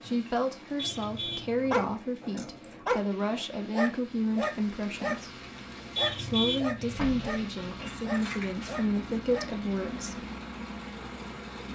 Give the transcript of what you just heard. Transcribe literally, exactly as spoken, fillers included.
She felt herself carried off her feet by the rush of incoherent impressions, slowly disengaging significance from the thicket of words.